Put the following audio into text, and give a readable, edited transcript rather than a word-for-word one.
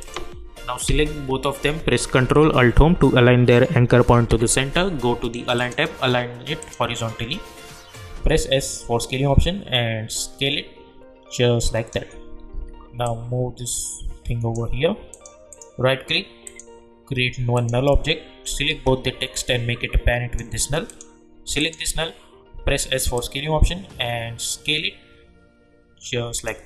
Now select both of them, press Ctrl Alt Home to align their anchor point to the center. Go to the Align tab, align it horizontally. Press S for scaling option and scale it just like that. Now move this thing over here. Right click, create one null object. Select both the text and make it apparent with this null. Select this null, press S for scaling option and scale it just like that.